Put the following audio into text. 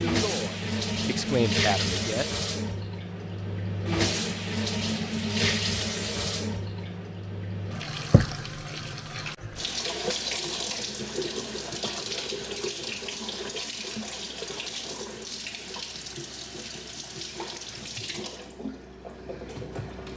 exclaimed Adam again.